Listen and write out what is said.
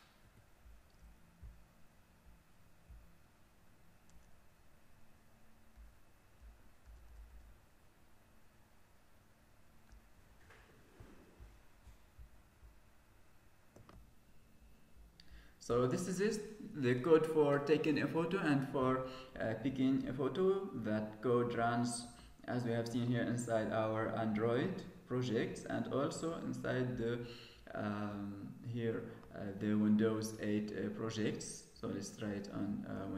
So this is the code for taking a photo and for picking a photo. That code runs as we have seen here inside our Android projects, and also inside the the Windows 8 projects. So let's try it on